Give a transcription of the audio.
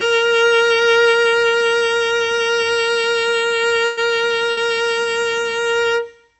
(no speech)